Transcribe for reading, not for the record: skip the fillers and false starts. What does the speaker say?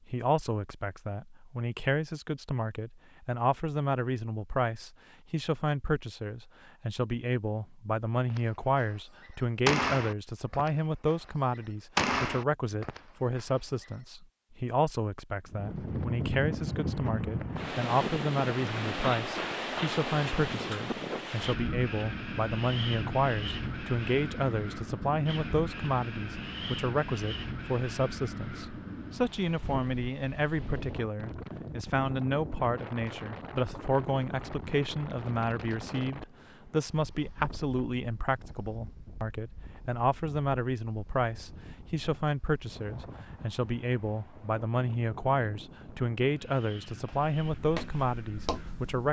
He also expects that, when he carries his goods to market, and offers them at a reasonable price, he shall find purchasers, and shall be able, by the money he acquires, to engage others to supply him with those commodities which are requisite for his subsistence. He also expects that, when he carries his goods to market, and offers them at a reasonable price, he shall find purchasers, and shall be able, by the money he acquires, to engage others to supply him with those commodities which are requisite for his subsistence. Such uniformity in every particular is found in no part of nature, but if the foregoing explication of the matter be received, this must be absolutely impracticable. Market, and offers them at a reasonable price, he shall find purchasers, and shall be able, by the money he acquires, to engage others to supply him with those commodities which are